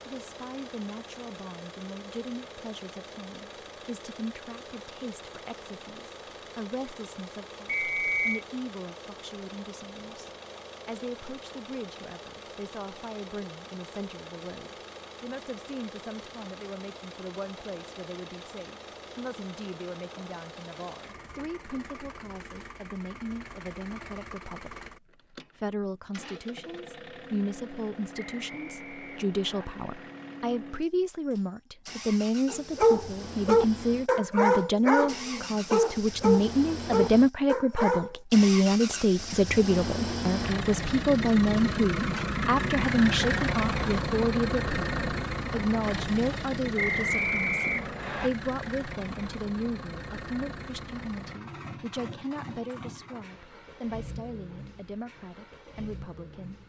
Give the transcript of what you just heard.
despise the natural bonds and legitimate pleasures of home is to contract a taste for ecstasies, a restlessness of heart, and the evil of fluctuating desires. As they approached the bridge, however, they saw a fire burning in the center of the road. They must have seen for some time that they were making for the one place where they would be safe, unless indeed they were making down to Navarre. 3 principal causes of the maintenance of a democratic republic: federal constitutions, municipal institutions, judicial power. I have previously remarked that the manners of the people may be considered as one of the general causes to which the maintenance of a democratic republic in the United States is attributable. America was peopled by men who, after having shaken off the authority of their power, acknowledged no other religious supremacy. They brought with them into the New World a form of Christian unity which I cannot better describe than by styling it a democratic and republican